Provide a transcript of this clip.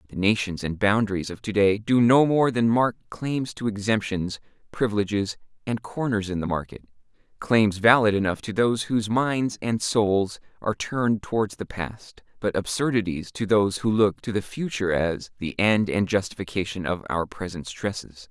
The nations and boundaries of today do no more than mark claims to exemptions, privileges, and corners in the market, claims valid enough to those whose minds and souls are turned towards the past, but absurdities to those who look to the future as the end and justification of our present stresses.